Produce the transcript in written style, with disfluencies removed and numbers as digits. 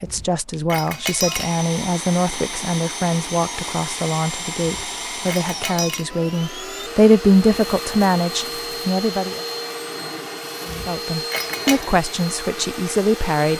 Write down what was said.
"It's just as well," she said to Annie as the Northwicks and their friends walked across the lawn to the gate, where they had carriages waiting. They'd have been difficult to manage, and everybody about them, with questions which she easily parried